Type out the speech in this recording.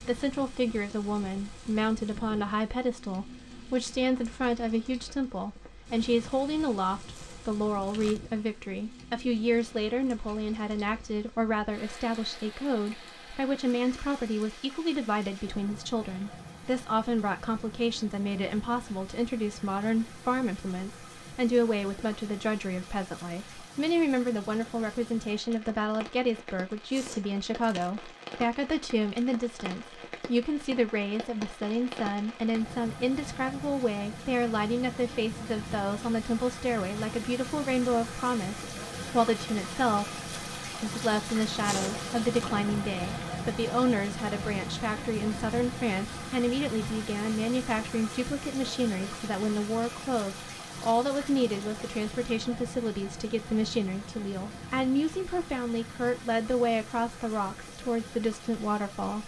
The central figure is a woman, mounted upon a high pedestal, which stands in front of a huge temple, and she is holding aloft the laurel wreath of victory. A few years later, Napoleon had enacted, or rather established, a code by which a man's property was equally divided between his children. This often brought complications and made it impossible to introduce modern farm implements and do away with much of the drudgery of peasant life. Many remember the wonderful representation of the Battle of Gettysburg, which used to be in Chicago. Back at the tomb in the distance, you can see the rays of the setting sun, and in some indescribable way, they are lighting up the faces of those on the temple stairway like a beautiful rainbow of promise, while the tomb itself is left in the shadows of the declining day. But the owners had a branch factory in southern France and immediately began manufacturing duplicate machinery so that when the war closed, all that was needed was the transportation facilities to get the machinery to Lille. And musing profoundly, Kurt led the way across the rocks towards the distant waterfall.